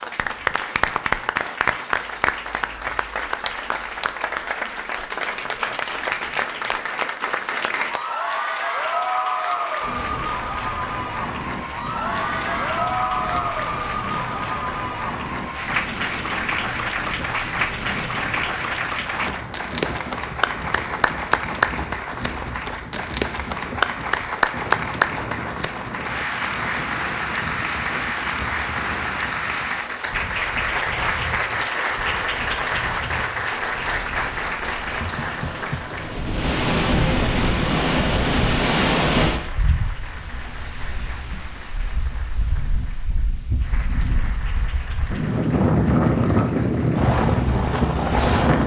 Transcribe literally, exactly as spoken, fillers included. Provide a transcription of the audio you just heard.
(no speech)